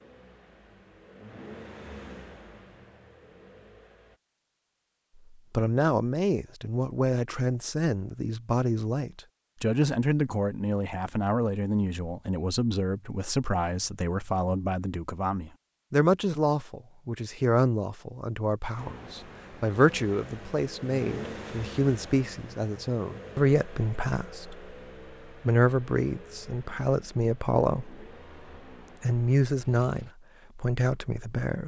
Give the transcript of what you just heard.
But I'm now amazed in what way I transcend these bodies' light. Judges entered the court nearly half an hour later than usual, and it was observed with surprise that they were followed by the Duke of Amiens. There much is lawful, which is here unlawful unto our powers, by virtue of the place made from the human species as its own, never yet been passed. Minerva breathes, and pilots me Apollo, and Muses 9 point out to me the bears.